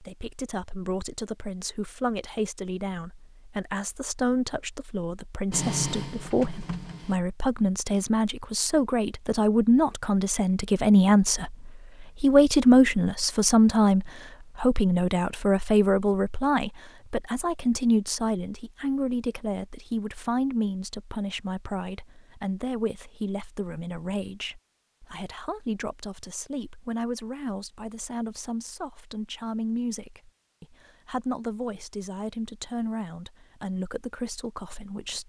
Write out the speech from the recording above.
They picked it up and brought it to the prince, who flung it hastily down, and as the stone touched the floor, the princess stood before him. My repugnance to his magic was so great that I would not condescend to give any answer. He waited motionless for some time, hoping no doubt for a favourable reply, but as I continued silent, he angrily declared that he would find means to punish my pride, and therewith he left the room in a rage. I had hardly dropped off to sleep when I was roused by the sound of some soft and charming music. Had not the voice desired him to turn round and look at the crystal coffin which stood